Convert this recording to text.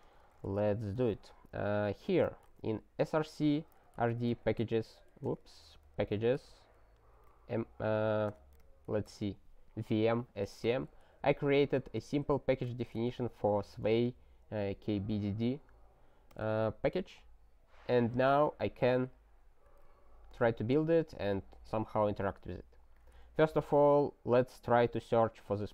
Let's do it. Here in src rd packages, let's see, VM SCM, I created a simple package definition for Sway kbdd package, and now I can try to build it and somehow interact with it. First of all, let's try to search for this